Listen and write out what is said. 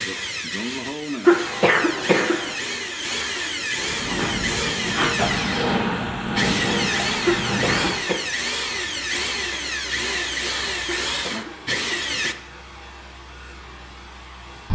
He's on the hole now.